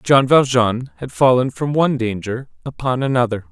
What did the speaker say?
Jean Valjean had fallen from one danger upon another.